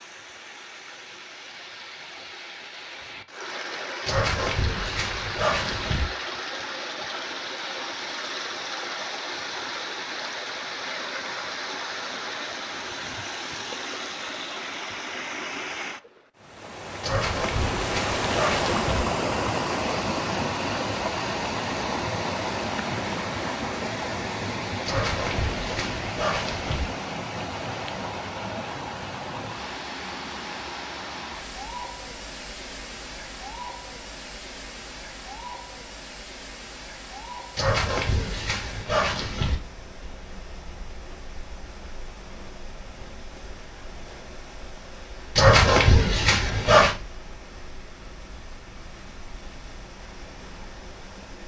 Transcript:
(no speech)